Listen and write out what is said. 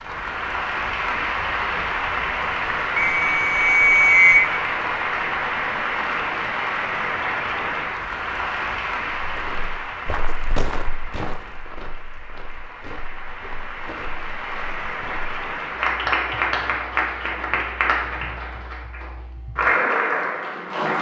(no speech)